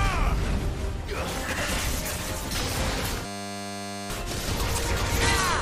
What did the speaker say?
(no speech)